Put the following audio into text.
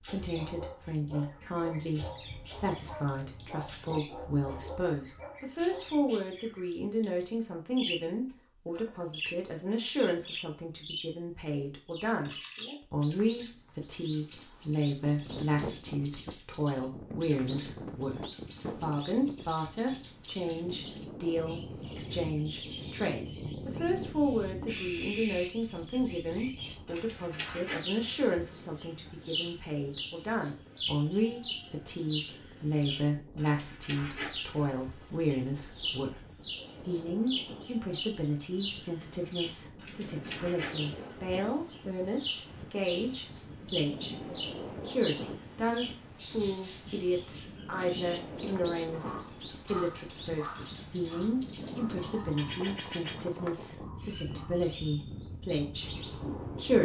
contented, friendly, kindly, satisfied, trustful, well-disposed. The first 4 words agree in denoting something given or deposited as an assurance of something to be given, paid, or done. Ennui, fatigue, labour, lassitude, toil, weariness, work. Bargain, barter, change, deal, exchange, trade. The first 4 words agree in denoting something given or deposited as an assurance of something to be given, paid, or done. Ennui, fatigue, labour, lassitude, toil, weariness, work. Healing, impressibility, sensitiveness, susceptibility. Bail, earnest, gauge, pledge. Surety, dunce, fool, idiot, idler, ignoramus, illiterate person. Healing, impressibility, sensitiveness, susceptibility. Pledge. Surety.